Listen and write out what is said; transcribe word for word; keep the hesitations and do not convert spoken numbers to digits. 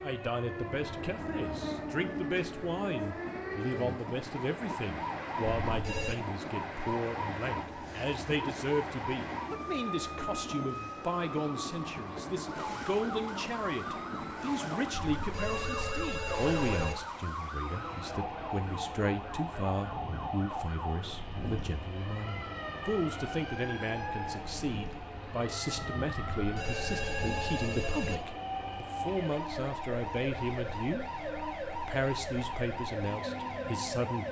I dine at the best cafes, drink the best wine, live on the best of everything, while my defenders get poor and lank, as they deserve to be. What mean this costume of bygone centuries, this golden chariot, these richly caparisoned steeds? All we ask, gentle reader, is that when we stray too far, you'll favour us with a gentle reminder. Fools to think that any man can succeed by systematically and persistently cheating the public. Four months after I bade him adieu, Paris newspapers announced his sudden